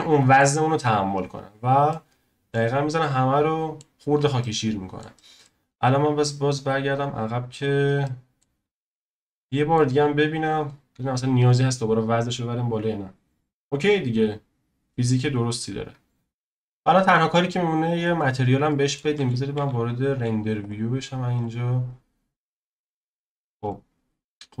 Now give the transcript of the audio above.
اون وزن اون رو تحمل کنن و دقیقا میزنن همه رو خورد خاک شیر میکنن. الان من باز برگردم عقب که یه بار دیگه هم ببینم مثلا نیازی هست دوباره وزنش رو ببریم بالا یا نه. اوکی دیگه، فیزیک درستی داره. حالا تنها کاری که میمونه یه متریال هم بهش بدیم. بذارید من وارد رندر ویو بشم اینجا. خب